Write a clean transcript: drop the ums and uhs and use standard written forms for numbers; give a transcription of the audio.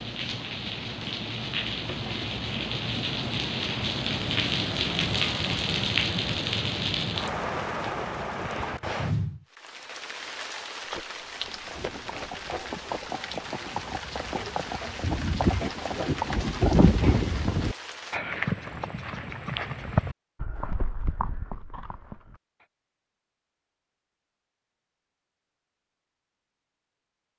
(no speech)